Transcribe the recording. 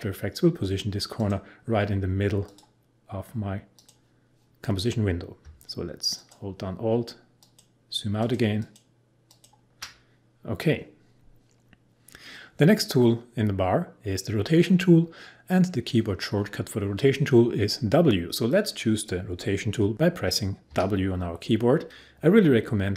VFX will position this corner right in the middle of my composition window. So let's hold down Alt, zoom out again. Okay. The next tool in the bar is the rotation tool, and the keyboard shortcut for the rotation tool is W. So let's choose the rotation tool by pressing W on our keyboard. I really recommend